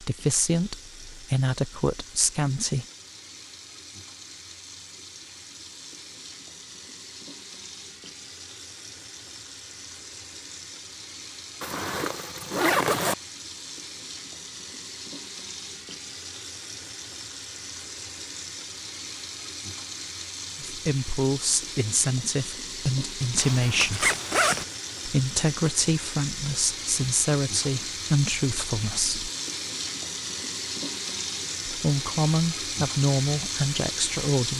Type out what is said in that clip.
deficient, inadequate, scanty. Impulse, incentive, and intimation. Integrity, frankness, sincerity, and truthfulness. Uncommon, abnormal, and extraordinary.